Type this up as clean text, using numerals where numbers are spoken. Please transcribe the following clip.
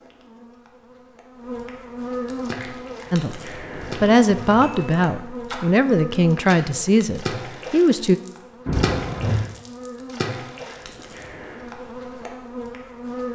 But as it bobbed about, whenever the king tried to seize it, he was too...